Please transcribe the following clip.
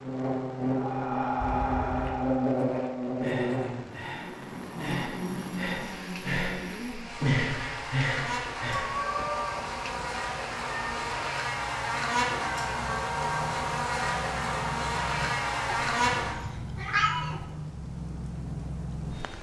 (no speech)